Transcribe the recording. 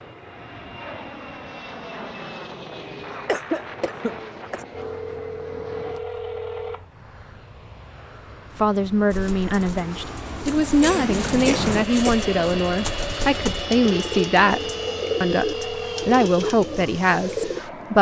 Father's murder remained unavenged. It was not inclination that he wanted, Eleanor. I could plainly see that conduct, and I will hope that he has.